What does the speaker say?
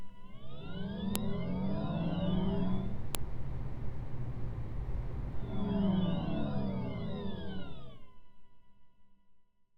(no speech)